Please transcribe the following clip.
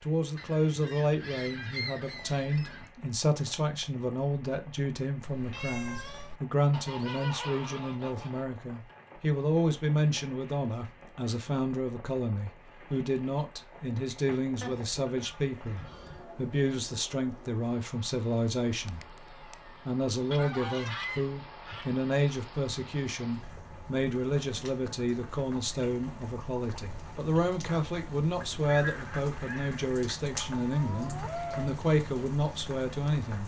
Towards the close of the late reign, he had obtained, in satisfaction of an old debt due to him from the Crown, the grant of an immense region in North America. He will always be mentioned with honour as a founder of a colony, who did not, in his dealings with a savage people, abuse the strength derived from civilization, and as a lawgiver who, in an age of persecution, made religious liberty the cornerstone of a polity. But the Roman Catholic would not swear that the Pope had no jurisdiction in England, and the Quaker would not swear to anything.